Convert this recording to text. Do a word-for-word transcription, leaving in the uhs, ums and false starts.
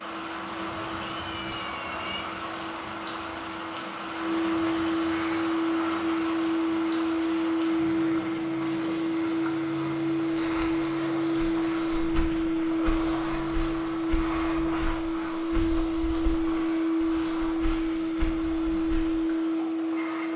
(no speech)